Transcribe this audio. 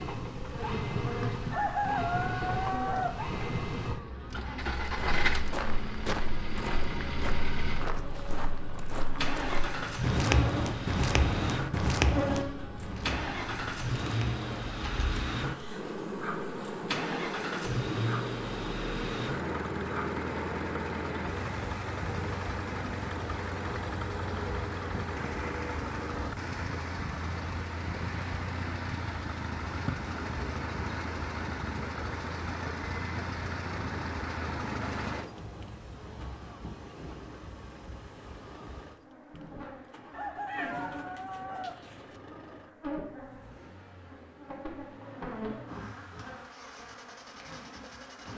(no speech)